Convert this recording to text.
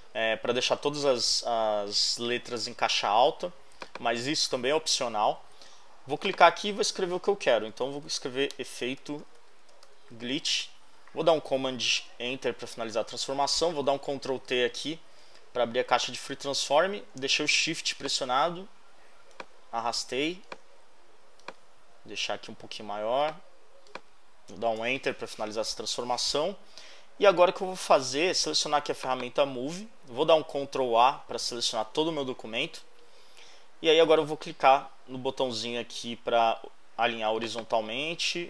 para deixar todas as letras em caixa alta, mas isso também é opcional. Vou clicar aqui e vou escrever o que eu quero. Então vou escrever efeito glitch. Vou dar um Command Enter para finalizar a transformação. Vou dar um Ctrl T aqui para abrir a caixa de Free Transform. Deixei o Shift pressionado. Arrastei. Deixar aqui um pouquinho maior. Vou dar um Enter para finalizar essa transformação. E agora o que eu vou fazer é selecionar aqui a ferramenta Move. Vou dar um Ctrl A para selecionar todo o meu documento. E aí agora eu vou clicar no botãozinho aqui para alinhar horizontalmente